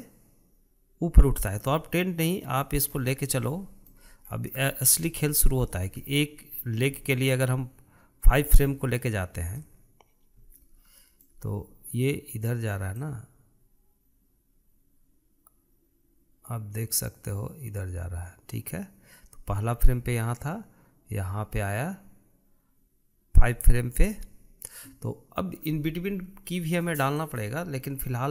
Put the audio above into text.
ऊपर उठता है। तो आप टेंट नहीं, आप इसको लेके चलो। अब असली खेल शुरू होता है कि एक लेग के लिए अगर हम 5 फ्रेम को लेके जाते हैं तो ये इधर जा रहा है ना, आप देख सकते हो इधर जा रहा है, ठीक है। तो पहला फ्रेम पे यहाँ था, यहाँ पे आया 5 फ्रेम पे। तो अब इन बिटवीन की भी हमें डालना पड़ेगा, लेकिन फ़िलहाल